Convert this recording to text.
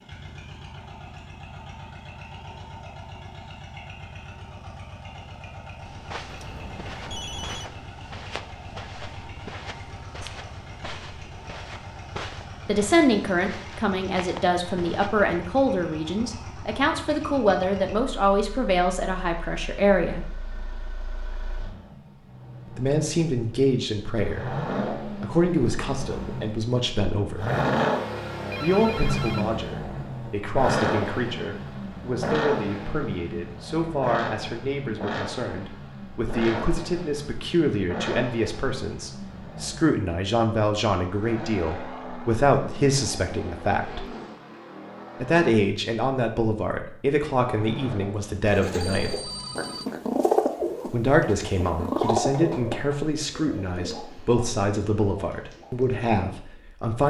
The descending current, coming as it does from the upper and colder regions, accounts for the cool weather that most always prevails at a high-pressure area. The man seemed engaged in prayer, according to his custom, and was much bent over. The old principal lodger, a cross-looking creature, was thoroughly permeated, so far as her neighbors were concerned, with the inquisitiveness peculiar to envious persons, scrutinized Jean Valjean a great deal, without his suspecting the fact. At that age, and on that boulevard, 8 o'clock in the evening was the dead of the night. When darkness came on, he descended and carefully scrutinized both sides of the boulevard, and would have, on finding